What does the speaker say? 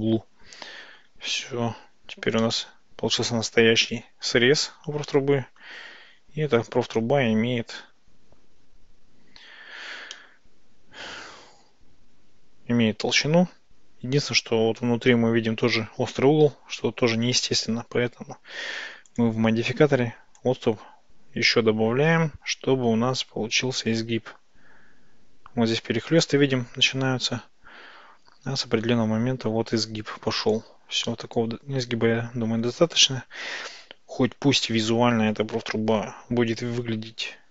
Все. Теперь у нас получился настоящий срез у профтрубы. И эта профтруба имеет толщину. Единственное, что вот внутри мы видим тоже острый угол, что тоже неестественно. Поэтому мы в модификаторе отступ еще добавляем, чтобы у нас получился изгиб. Вот здесь перехлесты, видим, начинаются. А с определенного момента вот изгиб пошел. Все, такого изгиба, я думаю, достаточно. Хоть пусть визуально эта профтруба будет выглядеть